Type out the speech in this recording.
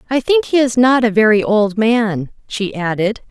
"I think he is not a very old man," she added.